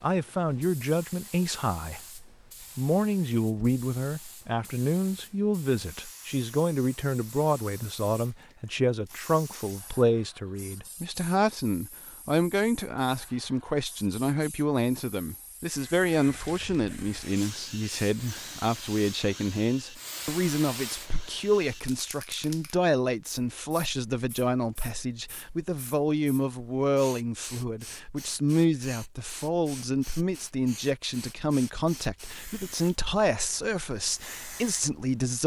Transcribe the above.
I have found your judgment ace high. Mornings you will read with her, afternoons you will visit. She's going to return to Broadway this autumn, and she has a trunk full of plays to read. Mr. Harton, I am going to ask you some questions, and I hope you will answer them. This is very unfortunate, Miss Innes, you said, after we had shaken hands. The reason of its peculiar construction dilates and flushes the vaginal passage with a volume of whirling fluid, which smooths out the folds and permits the injection to come in contact with its entire surface, instantly dissolving